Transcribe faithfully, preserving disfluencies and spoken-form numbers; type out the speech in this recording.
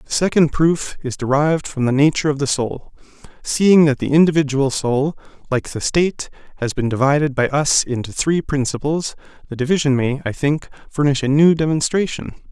The second proof is derived from the nature of the soul, seeing that the individual soul, like the state, has been divided by us into three principles. The division may, I think, furnish a new demonstration.